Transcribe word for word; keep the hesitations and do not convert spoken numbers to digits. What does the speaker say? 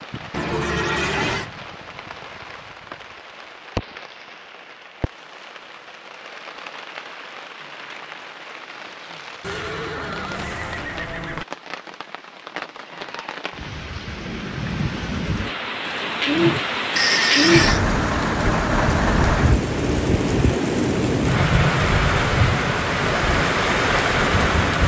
(no speech)